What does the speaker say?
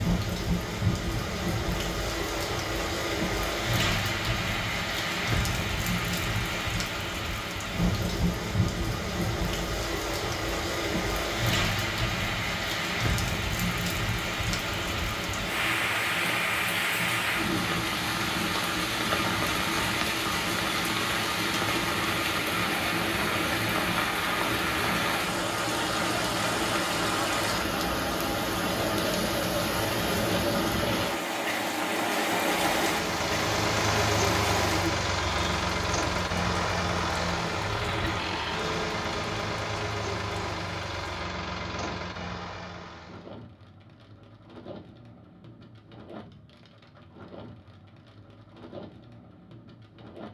(no speech)